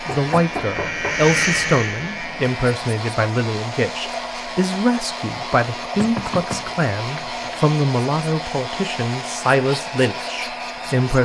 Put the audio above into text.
The white girl, Elsie Stoneman, impersonated by Lillian Gish, is rescued by the Ku Klux Klan from the mulatto politician Silas Lynch, impersonated